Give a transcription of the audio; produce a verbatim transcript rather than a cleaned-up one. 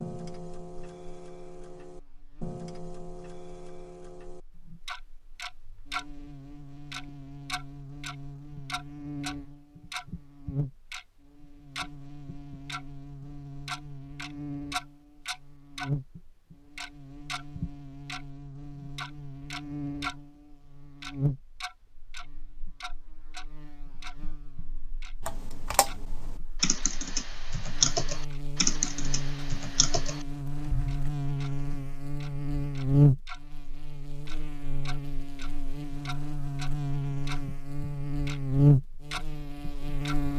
(no speech)